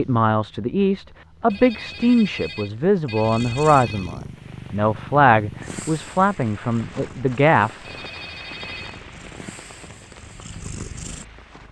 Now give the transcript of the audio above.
8 miles to the east, a big steamship was visible on the horizon line. No flag was flapping from the gaff